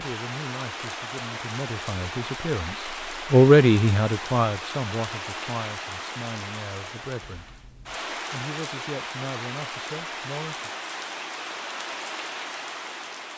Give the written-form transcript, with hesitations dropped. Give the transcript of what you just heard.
His new life was beginning to modify his appearance. Already he had acquired somewhat of the quiet and smiling air of the brethren, and he was as yet neither an officer nor a